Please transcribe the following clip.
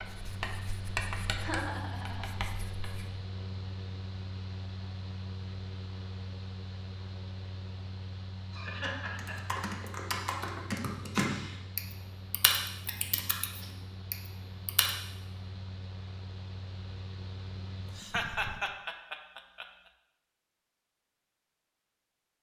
(no speech)